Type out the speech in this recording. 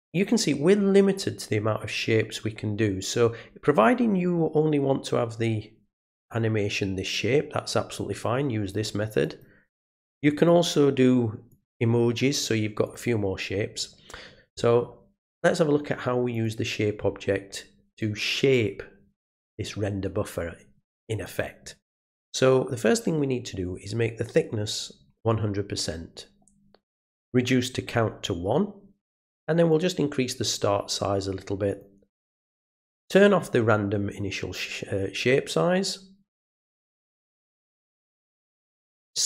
you can see we're limited to the amount of shapes we can do. So providing you only want to have the animation this shape, that's absolutely fine. Use this method. You can also do emojis, so you've got a few more shapes. So let's have a look at how we use the shape object to shape this render buffer in effect. So the first thing we need to do is make the thickness 100%, reduce to count to 1, and then we'll just increase the start size a little bit. Turn off the random initial shape size.